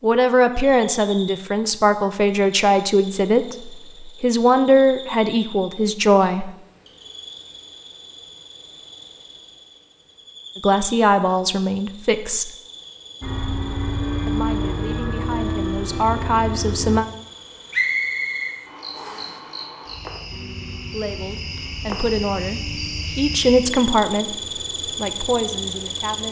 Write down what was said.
Whatever appearance of indifference Barkilphedro tried to exhibit, his wonder had equaled his joy. The glassy eyeballs remained fixed, minded, leaving behind him those archives of labeled and put in order, each in its compartment, like poisons in the cabinet.